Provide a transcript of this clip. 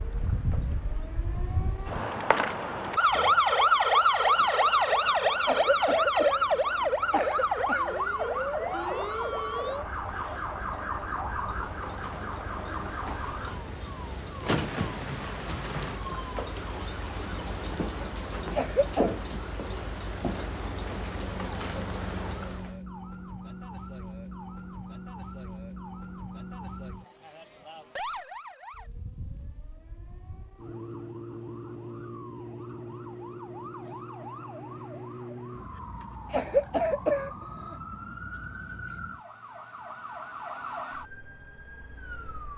(no speech)